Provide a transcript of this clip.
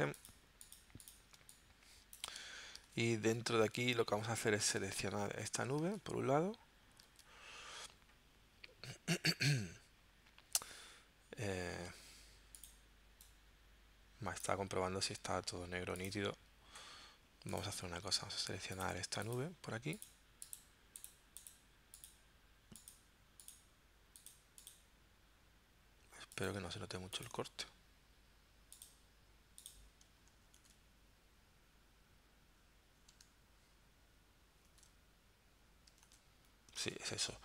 Y dentro de aquí lo que vamos a hacer es seleccionar esta nube por un lado. Está comprobando si está todo negro nítido. Vamos a hacer una cosa, vamos a seleccionar esta nube por aquí. Espero que no se note mucho el corte. Sí, es eso.